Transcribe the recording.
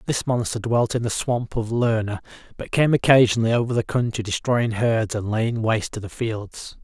This monster dwelt in the swamp of Lerna, but came occasionally over the country, destroying herds and laying waste to the fields.